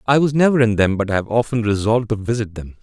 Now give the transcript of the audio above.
I was never in them, but I have often resolved to visit them.